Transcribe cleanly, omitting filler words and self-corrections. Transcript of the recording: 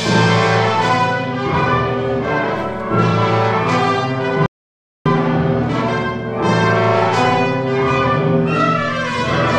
(no speech)